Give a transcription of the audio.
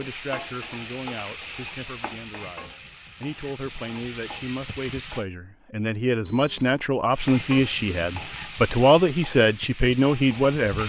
To distract her from going out, his temper began to rise, and he told her plainly that she must wait his pleasure, and that he had as much natural obstinacy as she had. But to all that he said she paid no heed whatever,